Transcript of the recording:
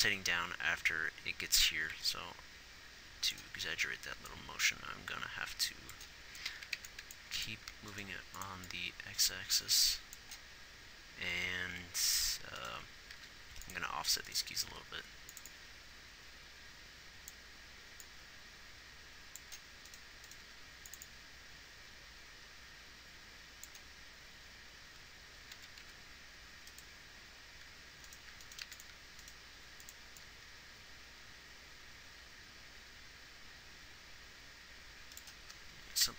sitting down after it gets here. So to exaggerate that little motion, I'm gonna have to keep moving it on the x-axis, and I'm gonna offset these keys a little bit. Something